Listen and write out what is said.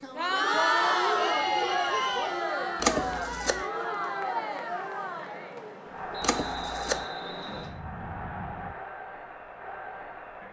(no speech)